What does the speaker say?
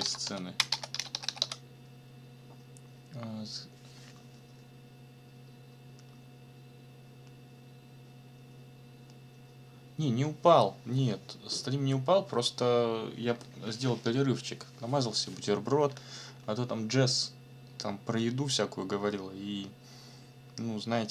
sceny. Не упал. Нет, стрим не упал, просто я сделал перерывчик. Намазал себе бутерброд, а то там Джесс там про еду всякую говорила. И, ну, знаете,